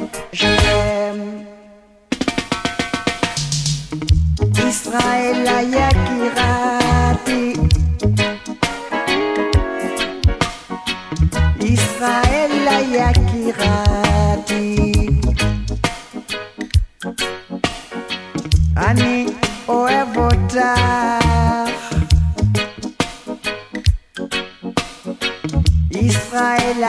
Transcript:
Je t'aime. Israël Yakirati, Israël Yakirati, Ani Oevota, Israël